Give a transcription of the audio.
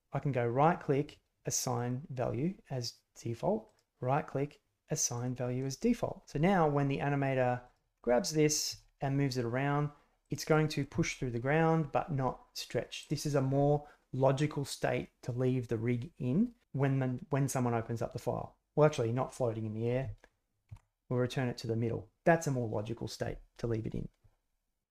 I can go right click, assign value as default, right click, assign value as default. So now when the animator grabs this and moves it around, it's going to push through the ground but not stretch. This is a more logical state to leave the rig in when someone opens up the file. Well, actually not floating in the air. We'll return it to the middle. That's a more logical state to leave it in.